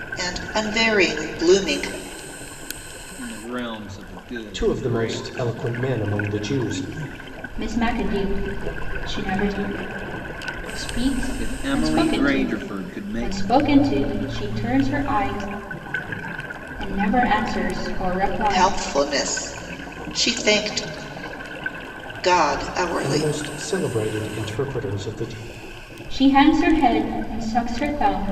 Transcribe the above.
and unvarying blooming. In the realms of the good. Two of the most eloquent men among the Jews. Miss McAdoo, she never did. Speaks if Emily Grangerford could make. When spoken to, she turns her eyes and never answers or replies. Helpfulness. She thanked God hourly. The most celebrated interpreters of the. She hangs her head and sucks her thumb.